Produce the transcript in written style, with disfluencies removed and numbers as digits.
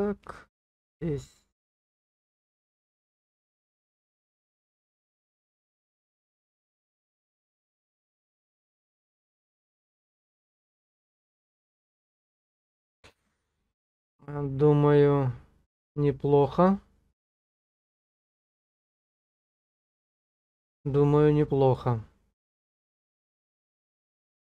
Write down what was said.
ist думаю, неплохо. Думаю, неплохо.